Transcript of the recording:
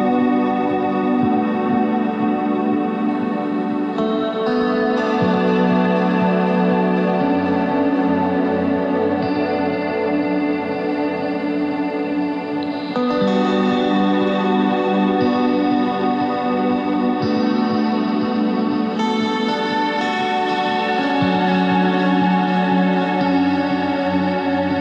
(no speech)